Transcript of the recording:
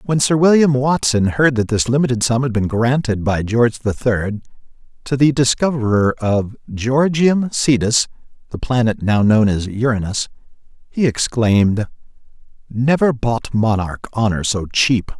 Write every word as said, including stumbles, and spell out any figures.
When Sir William Watson heard that this limited sum had been granted by George the Third to the discoverer of Georgium Sidus, the planet now known as Uranus, he exclaimed, "Never bought monarch honor so cheap